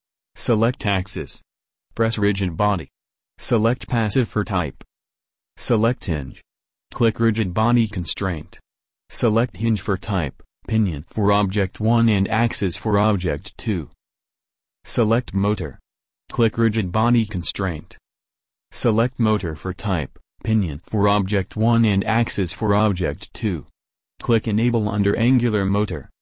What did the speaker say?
Select axis. Press rigid body. Select passive for type. Select hinge. Click rigid body constraint. Select hinge for type, pinion for object 1 and axis for object 2. Select motor. Click rigid body constraint. Select motor for type, pinion for object 1 and axis for object 2. Click enable under angular motor.